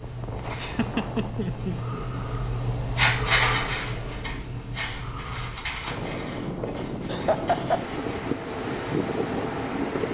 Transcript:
(no speech)